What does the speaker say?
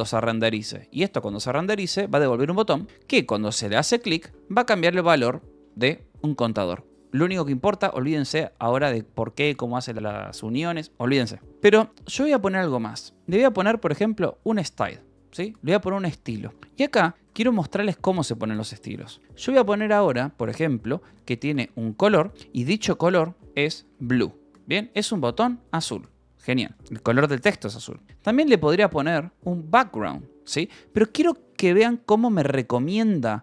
se renderice. Y esto cuando se renderice va a devolver un botón que cuando se le hace clic va a cambiar el valor de un contador. Lo único que importa, olvídense ahora de por qué, cómo hace las uniones, olvídense. Pero yo voy a poner algo más. Le voy a poner, por ejemplo, un style, ¿sí? Le voy a poner un estilo. Y acá quiero mostrarles cómo se ponen los estilos. Yo voy a poner ahora, por ejemplo, que tiene un color y dicho color es blue. Bien, es un botón azul. Genial. El color del texto es azul. También le podría poner un background, ¿sí? Pero quiero que vean cómo me recomienda